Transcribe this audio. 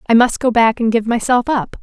I must go back and give myself up.